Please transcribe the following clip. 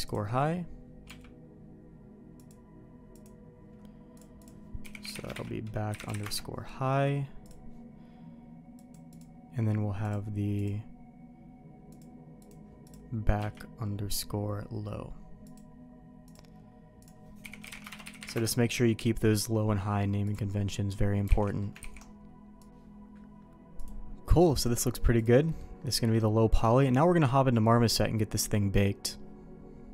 Score high. So that'll be back underscore high. And then we'll have the back underscore low. So just make sure you keep those low and high naming conventions, very important. Cool, so this looks pretty good. This is going to be the low poly, and now we're going to hop into Marmoset and get this thing baked.